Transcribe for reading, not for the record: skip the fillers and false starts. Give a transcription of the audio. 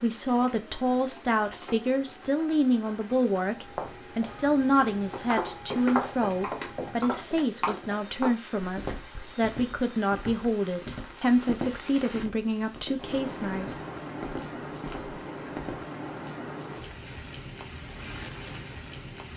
We saw the tall stout figure still leaning on the bulwark, and still nodding his head to and fro, but his face was now turned from us, so that we could not behold it. Kempt had succeeded in bringing up 2 case knives.